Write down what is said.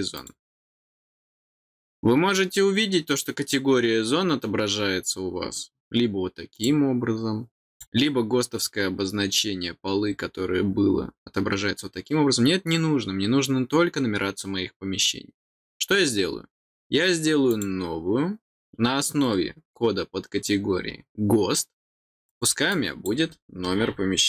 зон. Вы можете увидеть то, что категория зон отображается у вас либо вот таким образом, либо ГОСТовское обозначение полы, которое было, отображается вот таким образом. Нет, не нужно. Мне нужно только нумерацию моих помещений. Что я сделаю? Я сделаю новую на основе кода под категорией ГОСТ. Пускай у меня будет номер помещения.